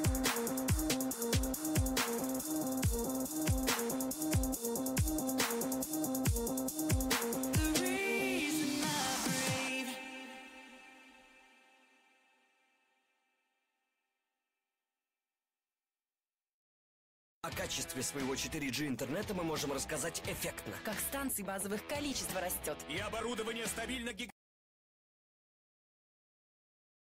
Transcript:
О качестве своего 4G интернета мы можем рассказать эффектно. Как станций базовых количество растет. И оборудование стабильно